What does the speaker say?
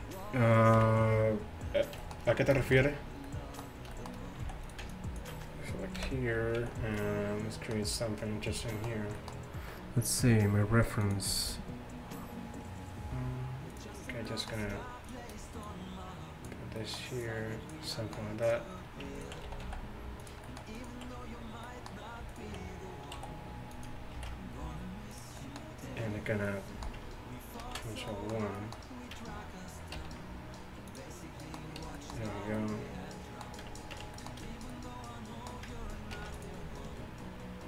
¿A qué te refieres? Select here and let's create something interesting here. Let's see, my reference. Okay, just gonna put this here, something like that. And I'm gonna control 1. There we go.